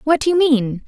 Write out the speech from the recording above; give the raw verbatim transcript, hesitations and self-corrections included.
What do you mean?